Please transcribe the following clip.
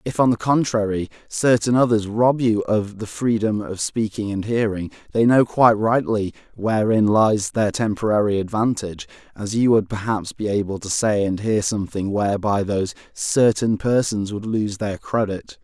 If, on the contrary, certain others rob you of the freedom of speaking and hearing, they know quite rightly wherein lies their temporary advantage, as you would perhaps be able to say and hear something whereby those certain persons would lose their credit.